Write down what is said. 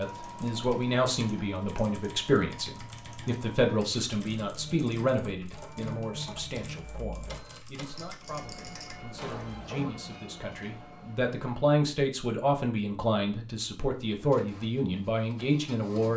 is what we now seem to be on the point of experiencing, if the federal system be not speedily renovated in a more substantial form. It is not probable, considering the genius of this country, that the complying states would often be inclined to support the authority of the Union by engaging in a war